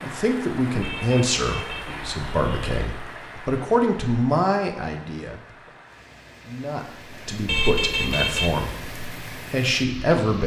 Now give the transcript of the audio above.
I think that we can answer, said Barbicane, but according to my idea, not to be put in that form. Has she ever been